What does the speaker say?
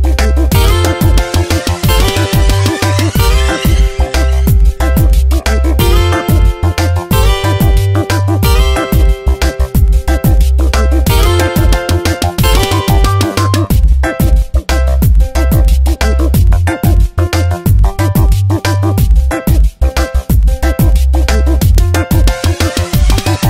(no speech)